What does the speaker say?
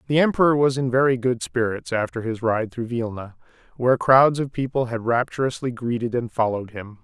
The emperor was in very good spirits after his ride through Vilna, where crowds of people had rapturously greeted and followed him.